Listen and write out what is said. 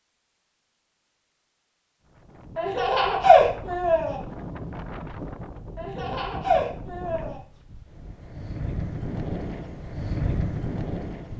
(no speech)